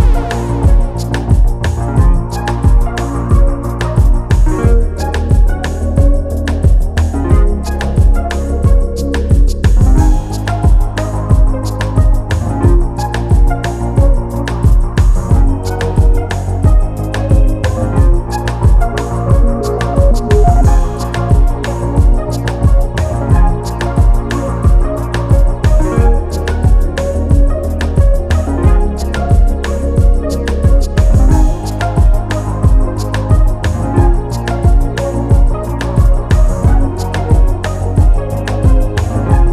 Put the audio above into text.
(no speech)